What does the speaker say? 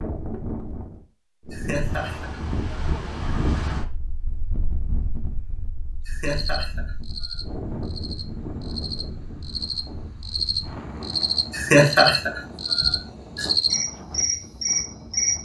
(no speech)